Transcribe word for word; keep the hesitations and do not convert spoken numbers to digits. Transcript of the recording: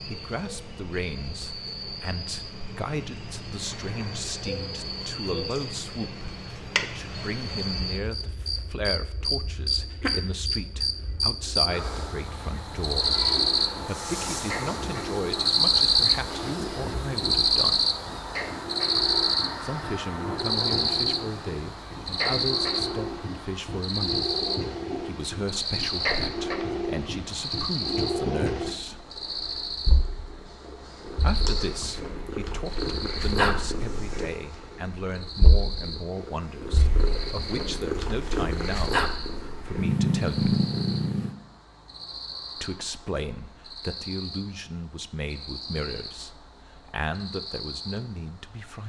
He grasped the reins and guided the strange steed to a low swoop that should bring him near the flare of torches in the street outside the great front door. But Vicky did not enjoy it as much as perhaps you or I would have done. Some fishermen come here and fish for a day, and others stop and fish for a month. He was her special pet, and she disapproved of the nurse. After this, he talked with the nurse every day and learned more and more wonders, of which there is no time now for me to tell you. To explain that the illusion was made with mirrors, and that there was no need to be frightened.